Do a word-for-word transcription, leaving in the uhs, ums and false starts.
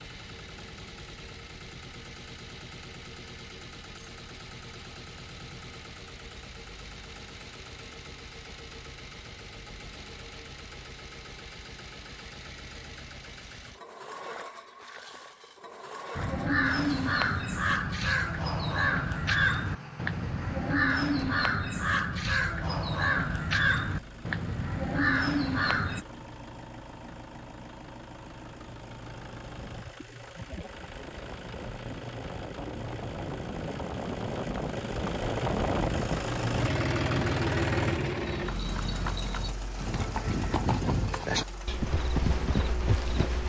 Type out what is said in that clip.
(no speech)